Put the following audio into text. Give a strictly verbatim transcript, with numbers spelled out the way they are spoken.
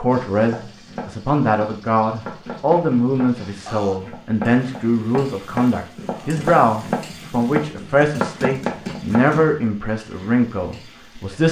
Kord read, as upon that of a god, all the movements of his soul, and thence drew rules of conduct. His brow, from which affairs of state never impressed a wrinkle, was this